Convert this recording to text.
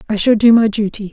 I shall do my duty.